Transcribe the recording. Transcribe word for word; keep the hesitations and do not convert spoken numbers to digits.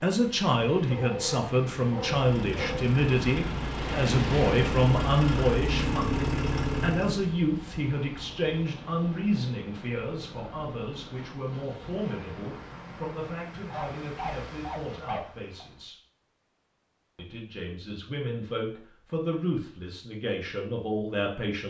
As a child he had suffered from childish timidity, as a boy from unboyish funk, and as a youth he had exchanged unreasoning fears for others which were more formidable from the fact of having a carefully thought-out basis. James's womenfolk for the ruthless negation of all their patients'